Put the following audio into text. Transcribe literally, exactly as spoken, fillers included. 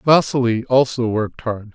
Vasily also worked hard.